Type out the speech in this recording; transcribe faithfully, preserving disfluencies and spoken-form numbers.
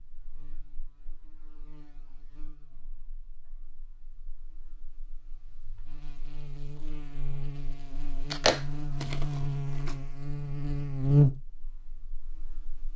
(no speech)